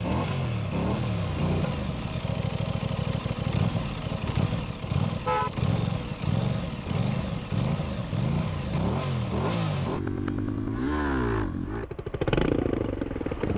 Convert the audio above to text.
(no speech)